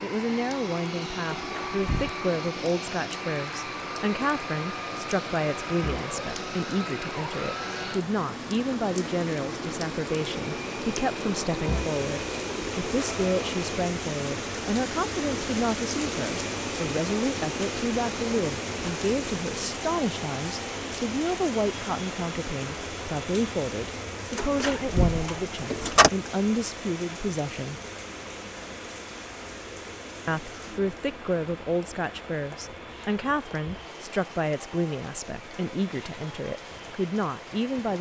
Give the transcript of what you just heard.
It was a narrow winding path through a thick grove of old Scotch firs, and Catherine, struck by its gloomy aspect, and eager to enter it, could not, even by the general's disapprobation, be kept from stepping forward. With this spirit she sprang forward, and her confidence did not deceive her. A resolute effort threw back the lid, and gave to her astonished eyes the view of a white cotton counterpane, properly folded, reposing at one end of the chest, in undisputed possession. Through a thick grove of old Scotch firs, and Catherine, struck by its gloomy aspect, and eager to enter it, could not, even by